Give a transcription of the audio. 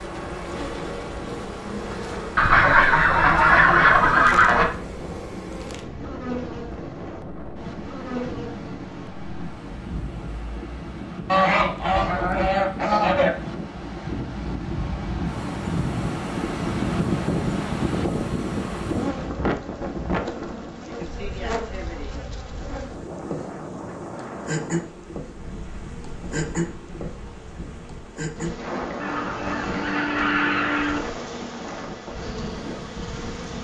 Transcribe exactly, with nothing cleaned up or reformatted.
(no speech)